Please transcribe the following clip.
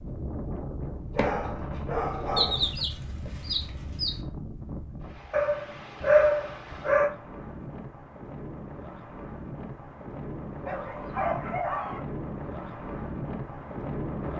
(no speech)